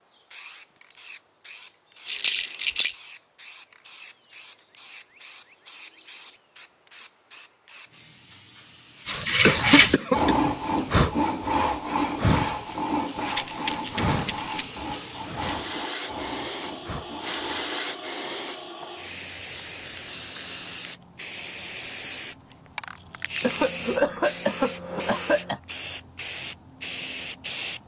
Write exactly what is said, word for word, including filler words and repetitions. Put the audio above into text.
(no speech)